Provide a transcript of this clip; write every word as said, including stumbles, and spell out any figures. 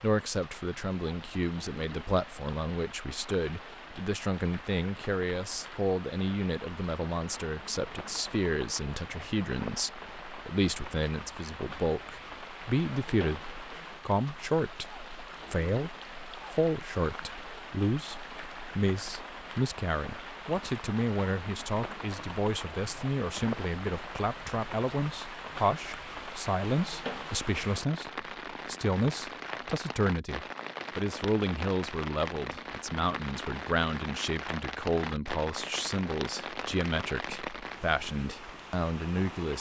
nor except for the trembling cubes that made the platform on which we stood, did this shrunken thing carry us hold any unit of the metal monster except its spheres and tetrahedrons, at least within its visible bulk. Be defeated. Come short. Fail. Fall short. Lose. Miss. Miscarry. What's it to me whether his talk is the voice of destiny or simply a bit of claptrap eloquence? Hush. Silence. Speechlessness. Stillness. Taciturnity. But its rolling hills were leveled, its mountains were ground and shaped into cold and polished symbols, geometric, fashioned, found a nucleus